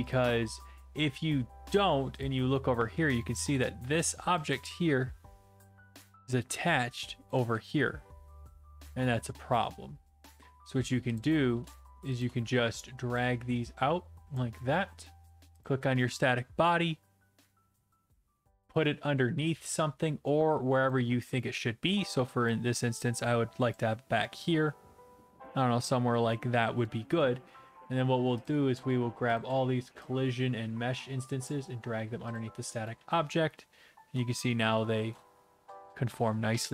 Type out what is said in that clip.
because if you don't, and you look over here, you can see that this object here is attached over here, and that's a problem. So what you can do is you can just drag these out like that, click on your static body, put it underneath something or wherever you think it should be. So for in this instance, I would like to have it back here. I don't know, somewhere like that would be good. And then what we'll do is we will grab all these collision and mesh instances and drag them underneath the static object. And you can see now they conform nicely.